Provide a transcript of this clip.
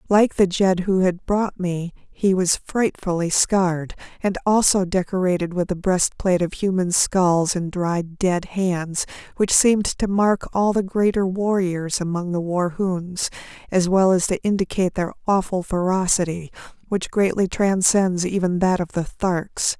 Like the Jed who had brought me, he was frightfully scarred, and also decorated with a breastplate of human skulls and dried dead hands, which seemed to mark all the greater warriors among the Warhoons, as well as to indicate their awful ferocity, which greatly transcends even that of the Tharks.